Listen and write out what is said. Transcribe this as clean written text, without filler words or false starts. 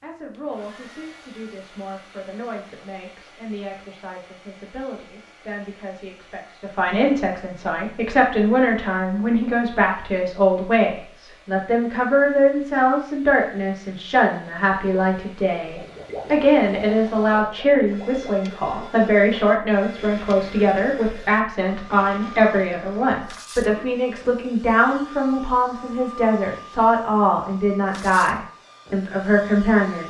As a rule, he seems to do this more for the noise it makes and the exercise of his abilities than because he expects to find insects inside, except in wintertime when he goes back to his old ways. Let them cover themselves in darkness and shun the happy light of day. Again, it is a loud, cheery whistling call. The very short notes run close together with accent on every other one. But the phoenix, looking down from the palms of his desert, saw it all and did not die. Of her companion,